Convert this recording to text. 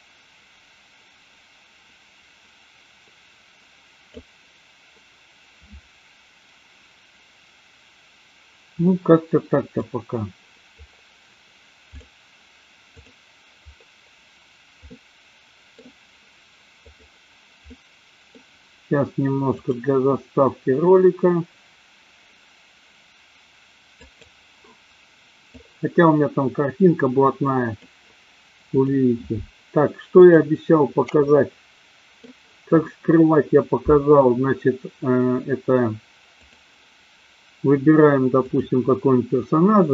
Ну, как-то так-то пока. Сейчас немножко для заставки ролика. Хотя у меня там картинка блатная. Увидите. Так, что я обещал показать. Как скрывать я показал. Значит, это... Выбираем, допустим, какого-нибудь персонажа.